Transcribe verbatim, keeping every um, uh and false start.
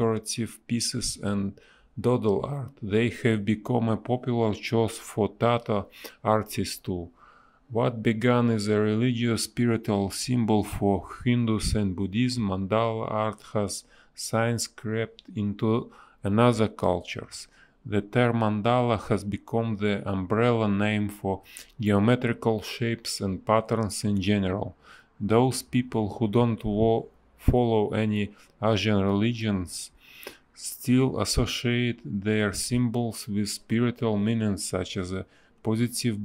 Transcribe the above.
decorative pieces and doodle art. They have become a popular choice for Tatar artists too. What began as a religious spiritual symbol for Hindus and Buddhism, mandala art has since crept into another cultures. The term mandala has become the umbrella name for geometrical shapes and patterns in general. Those people who don't follow any Asian religions still associate their symbols with spiritual meanings such as a positive